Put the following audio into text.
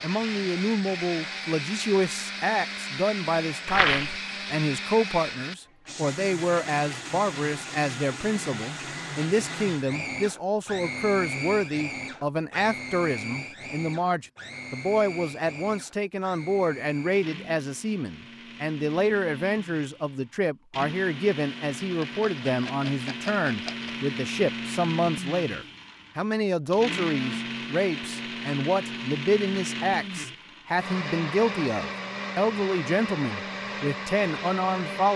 Among the innumerable flagitious acts done by this tyrant and his co-partners, for they were as barbarous as their principal, in this kingdom this also occurs worthy of an asterism in the margin. The boy was at once taken on board and rated as a seaman, and the later adventures of the trip are here given as he reported them on his return with the ship some months later. How many adulteries, rapes, and what libidinous acts hath he been guilty of? Elderly gentlemen with 10 unarmed followers